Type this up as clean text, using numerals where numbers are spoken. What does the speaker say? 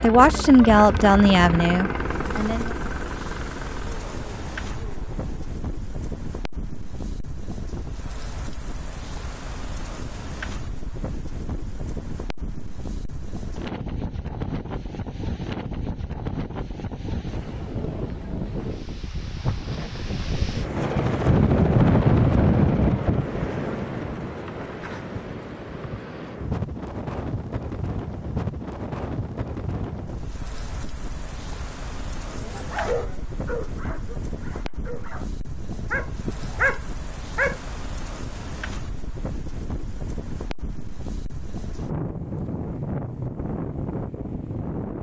They watched him gallop down the avenue, and then